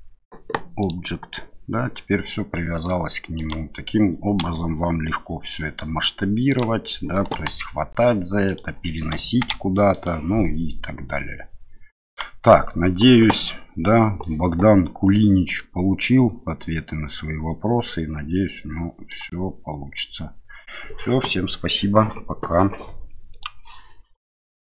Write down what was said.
Object. Да, теперь все привязалось к нему. Таким образом вам легко все это масштабировать, да, то есть хватать за это, переносить куда-то, ну и так далее. Так, надеюсь, да, Богдан Кулинич получил ответы на свои вопросы. И надеюсь, ну, все получится. Все, всем спасибо. Пока.